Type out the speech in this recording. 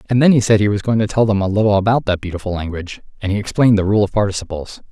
And then he said he was going to tell them a little about that beautiful language, and he explained the rule of participles.